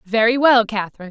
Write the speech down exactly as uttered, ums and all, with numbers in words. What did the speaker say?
Very well, Catherine.